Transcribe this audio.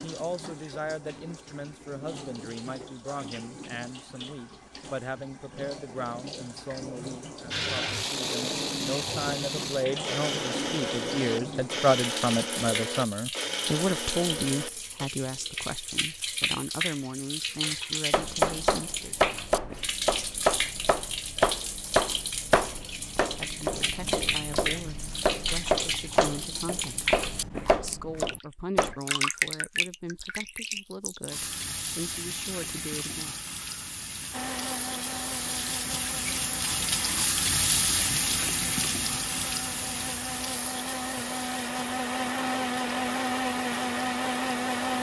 He also desired that instruments for husbandry might be brought him, and some wheat. But having prepared the ground and sown the wheat at the proper season, no sign of a blade, nor the squeak of ears had sprouted from it by the summer. They would have told you had you asked the question, but on other mornings they must be ready to hasten to. Had to be protected by a board, lest they should come into contact with it. To scold or punish Roland for it would have been productive of little good, since he was sure to do it again.